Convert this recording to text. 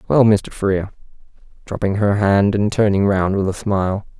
Well, Mr. Freer," dropping her hand and turning round with a smile,